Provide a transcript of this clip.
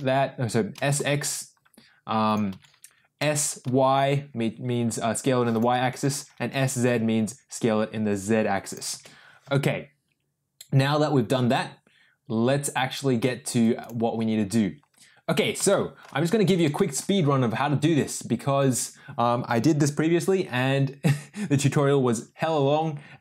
that, so SX, SY means scale it in the Y-axis, and SZ means scale it in the Z-axis. Okay, now that we've done that, let's actually get to what we need to do. Okay, so I'm just going to give you a quick speed run of how to do this because I did this previously and the tutorial was hella long